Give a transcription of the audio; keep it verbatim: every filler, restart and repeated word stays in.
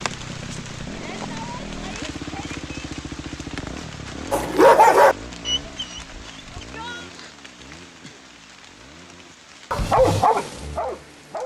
(no speech)